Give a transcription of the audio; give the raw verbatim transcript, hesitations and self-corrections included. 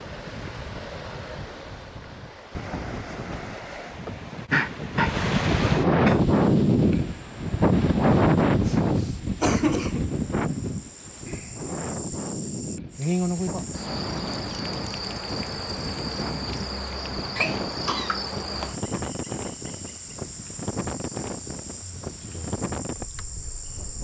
Ngi ngono kuwi kok.